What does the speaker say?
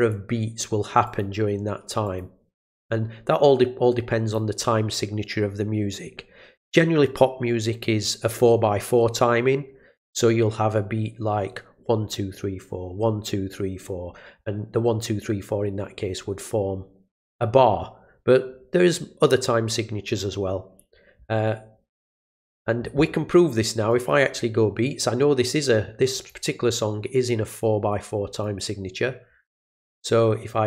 of beats will happen during that time. And that all depends on the time signature of the music. Generally, pop music is a 4/4 timing, so you'll have a beat like 1 2 3 4, 1 2 3 4, and the 1 2 3 4 in that case would form a bar. But there's other time signatures as well, and we can prove this now. If I actually go beats, I know this particular song is in a 4/4 time signature. So if I